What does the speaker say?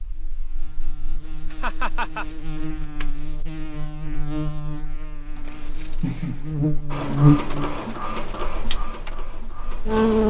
(no speech)